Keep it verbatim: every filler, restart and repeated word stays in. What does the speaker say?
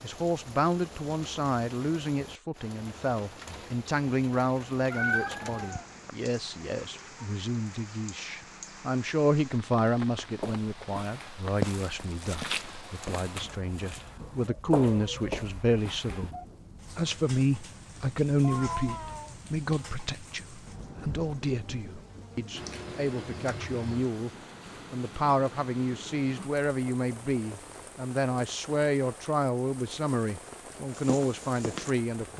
His horse bounded to one side, losing its footing, and fell, entangling Raoul's leg under its body. "Yes, yes," resumed De Guiche. "I'm sure he can fire a musket when required." "Why do you ask me that?" replied the stranger, with a coolness which was barely civil. "As for me, I can only repeat, may God protect you, and all dear to you." "It's able to catch your mule, and the power of having you seized wherever you may be, and then I swear your trial will be summary. One can always find a tree and a